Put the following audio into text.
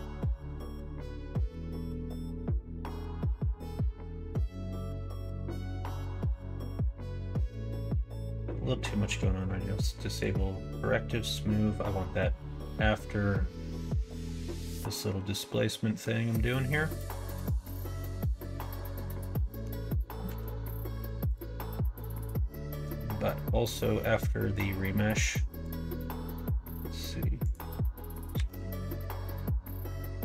A little too much going on right now. Let's disable corrective smooth. I want that after this little displacement thing I'm doing here. But also after the remesh. Let's see.